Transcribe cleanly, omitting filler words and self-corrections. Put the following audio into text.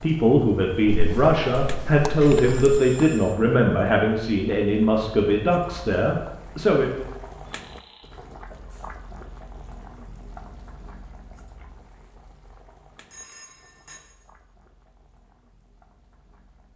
People who had been in Russia had told him that they did not remember having seen any Muscovy ducks there, so it